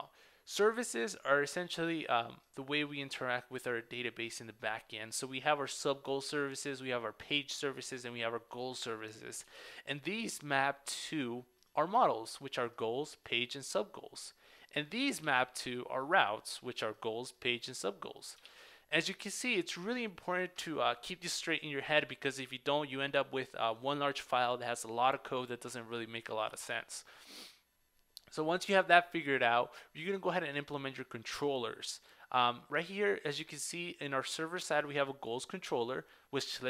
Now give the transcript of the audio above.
Services are essentially the way we interact with our database in the back end. So we have our sub-goal services, we have our page services, and we have our goal services. And these map to our models, which are goals, page, and sub-goals. And these map to our routes, which are goals, page, and sub-goals. As you can see, it's really important to keep this straight in your head, because if you don't, you end up with one large file that has a lot of code that doesn't really make a lot of sense. So once you have that figured out, you're going to go ahead and implement your controllers. Right here, as you can see, in our server side, we have a goals controller, which